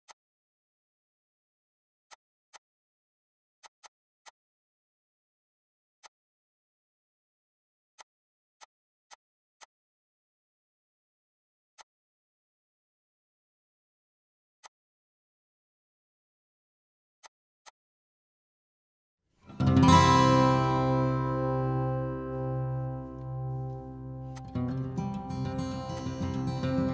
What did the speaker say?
(no speech)